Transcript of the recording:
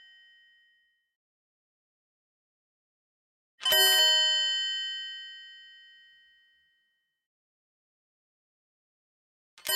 (no speech)